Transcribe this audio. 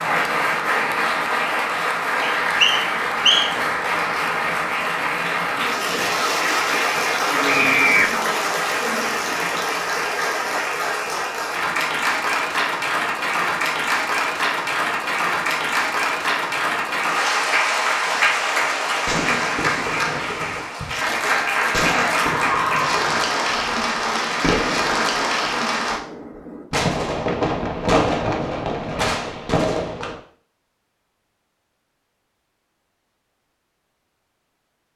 (no speech)